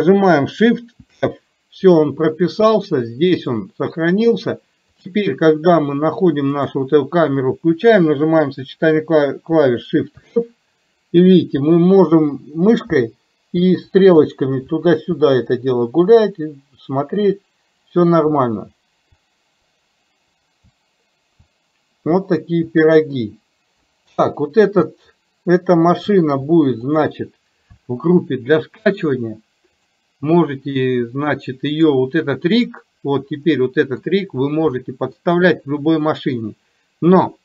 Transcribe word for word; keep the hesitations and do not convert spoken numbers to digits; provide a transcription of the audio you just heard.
Нажимаем Shift F. Все, он прописался. Здесь он сохранился. Теперь, когда мы находим нашу вот эту камеру, включаем, нажимаем сочетание клавиш Shift F. И видите, мы можем мышкой и стрелочками туда-сюда это дело гулять, смотреть. Все нормально. Вот такие пироги. Так, вот этот, эта машина будет, значит, в группе для скачивания. Можете, значит, ее, вот этот риг, вот теперь вот этот риг вы можете подставлять в любой машине. Но